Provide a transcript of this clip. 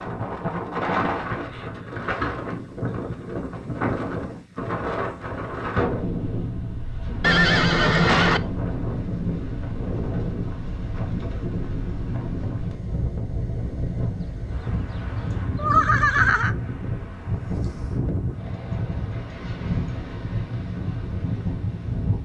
(no speech)